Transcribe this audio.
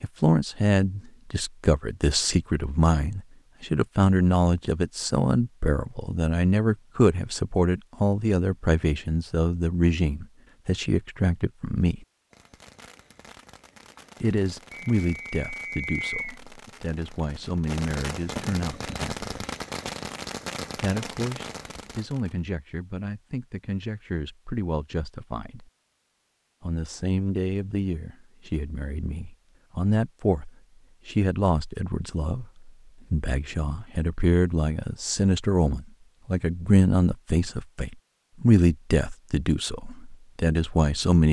If Florence had discovered this secret of mine, I should have found her knowledge of it so unbearable that I never could have supported all the other privations of the regime that she extracted from me. It is really death to do so. That is why so many marriages turn out to happen. That, of course, is only conjecture, but I think the conjecture is pretty well justified. On the same day of the year she had married me, on that 4th, she had lost Edward's love, and Bagshaw had appeared like a sinister omen, like a grin on the face of fate. Really death to do so. That is why so many